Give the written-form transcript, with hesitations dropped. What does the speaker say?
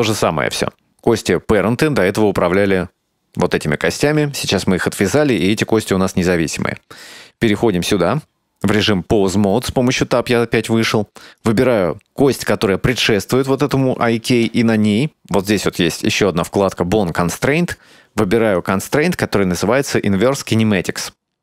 То же самое все. Кости-паренты до этого управляли вот этими костями. Сейчас мы их отвязали, и эти кости у нас независимые. Переходим сюда, в режим Pause Mode. С помощью Tab я опять вышел. Выбираю кость, которая предшествует вот этому IK, и на ней, вот здесь вот есть еще одна вкладка Bone Constraint. Выбираю Constraint, который называется Inverse Kinematics.